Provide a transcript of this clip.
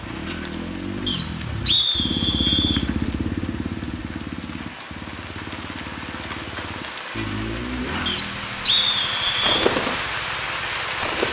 (no speech)